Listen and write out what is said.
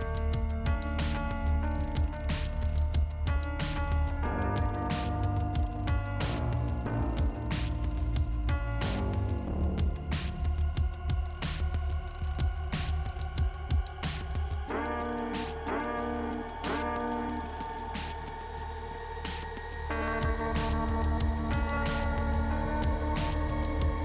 (no speech)